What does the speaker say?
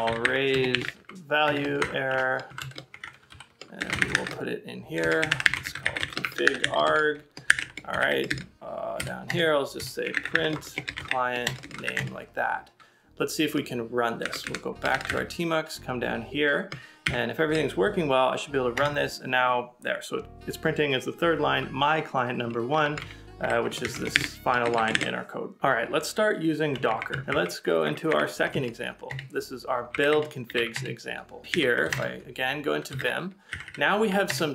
I'll raise value error, and we'll put it in here. It's called config arg. All right, down here, I'll just say print client name like that. Let's see if we can run this. We'll go back to our tmux, come down here, and if everything's working well, I should be able to run this. And now there, so it's printing as the third line, my client number 1, which is this final line in our code. All right, let's start using Docker. And let's go into our second example. This is our build configs example. Here, if I again go into Vim, now we have some